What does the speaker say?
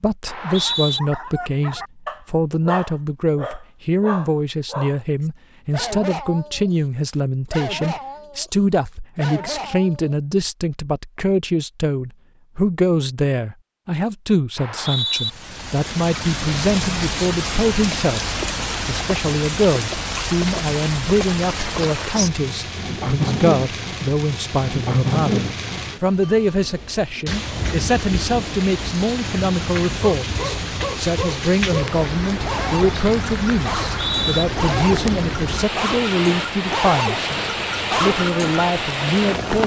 But this was not the case, for the Knight of the Grove, hearing voices near him, instead of continuing his lamentation, stood up and exclaimed in a distinct but courteous tone, "Who goes there?" "I have two," said Sancho, "that might be presented before the Pope himself, especially a girl whom I am bringing up for a countess, whose God, though in spite of her mother, from the day of his accession, is set himself to make small economical reforms, such as bring on the government the reproach of meanness, without producing any perceptible relief to the finances. Literary life of mere poor